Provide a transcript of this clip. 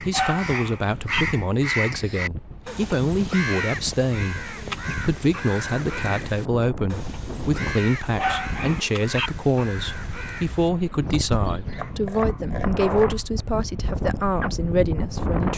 His father was about to put him on his legs again. If only he would abstain! But Vignolles had the card table open, with clean packs and chairs at the corners, before he could decide, to avoid them, and gave orders to his party to have their arms in readiness for any trouble.